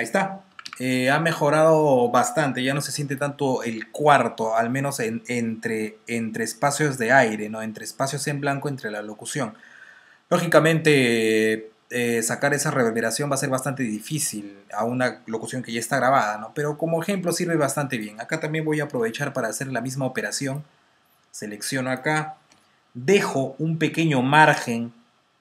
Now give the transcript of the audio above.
Ahí está. Ha mejorado bastante, ya no se siente tanto el cuarto, al menos entre espacios de aire, ¿no? Entre espacios en blanco entre la locución. Lógicamente, sacar esa reverberación va a ser bastante difícil a una locución que ya está grabada, ¿no? Pero como ejemplo sirve bastante bien. Acá también voy a aprovechar para hacer la misma operación. Selecciono acá, dejo un pequeño margen